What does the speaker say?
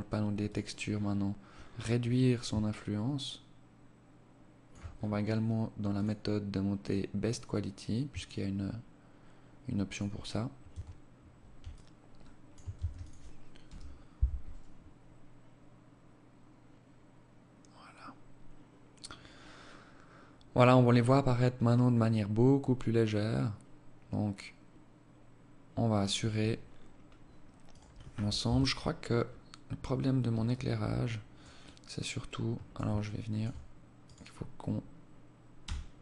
panneau des textures maintenant, réduire son influence. On va également dans la méthode de monter Best Quality, puisqu'il y a une option pour ça. Voilà, on va les voir apparaître maintenant de manière beaucoup plus légère. Donc, on va assurer l'ensemble. Je crois que le problème de mon éclairage, c'est surtout... Alors, je vais venir... Il faut qu'on